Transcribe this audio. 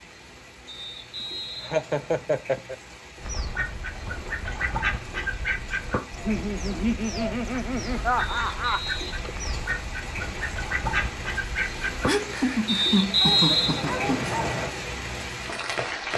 (no speech)